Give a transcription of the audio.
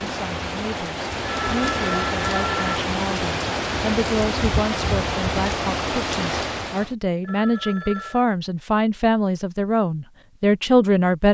alongside their neighbors, usually of white nationality, and the girls who once worked in Black Hawk kitchens are today managing big farms and fine families of their own. Their children are